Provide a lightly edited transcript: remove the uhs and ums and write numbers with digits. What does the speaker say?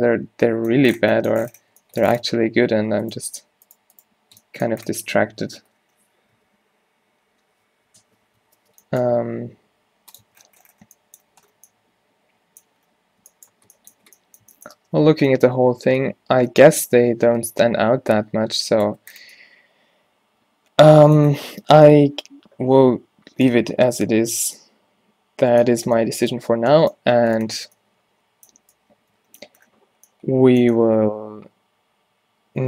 they're really bad or they're actually good, and I'm just kind of distracted. Well, looking at the whole thing, I guess they don't stand out that much, so I will leave it as it is. That is my decision for now, and we will